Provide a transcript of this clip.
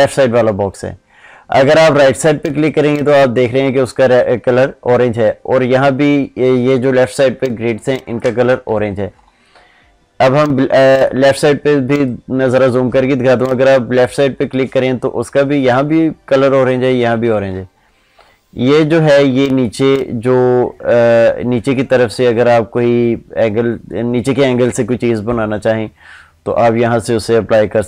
Left side वाला box है। अगर आप राइट साइड पे क्लिक करेंगे तो आप देख रहे हैं कि उसका कलर ऑरेंज है, और यहाँ भी ये जो लेफ्ट साइड पे ग्रिड्स हैं इनका कलर ऑरेंज है। अब हम लेफ्ट साइड पे भी मैं ज़रा जूम करके दिखा दूँ। अगर आप लेफ्ट साइड पे क्लिक करें तो उसका भी यहाँ भी कलर ऑरेंज है, यहाँ भी ऑरेंज है। ये जो है ये नीचे जो नीचे की तरफ से अगर आप कोई एंगल नीचे के एंगल से कोई चीज़ बनाना चाहें तो आप यहाँ से उसे अप्लाई कर